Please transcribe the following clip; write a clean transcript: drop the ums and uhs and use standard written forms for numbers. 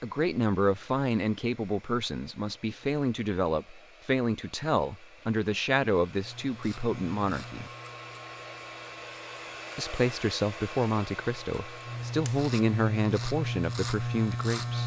A great number of fine and capable persons must be failing to develop, failing to tell, under the shadow of this too prepotent monarchy. She placed herself before Monte Cristo, still holding in her hand a portion of the perfumed grapes.